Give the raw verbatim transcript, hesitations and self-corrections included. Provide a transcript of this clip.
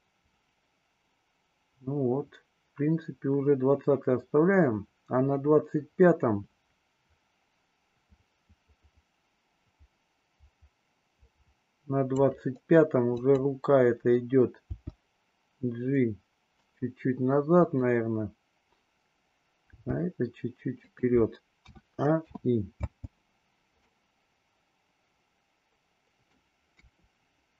Ну вот, в принципе, уже двадцатый оставляем, а на двадцать пятом на двадцать пятом уже рука это идет G чуть-чуть назад, наверное, а это чуть-чуть вперед. А и